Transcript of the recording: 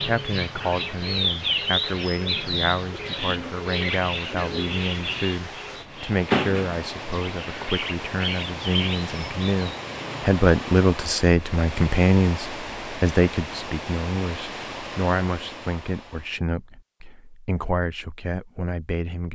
Captain had called for me, and after waiting 3 hours, departed for Wrangell without leaving any food, to make sure, I suppose, of a quick return of his Indians and canoe. Had but little to say to my companions, as they could speak no English, nor I much Thlinkit or Chinook, inquired Choquette when I bade him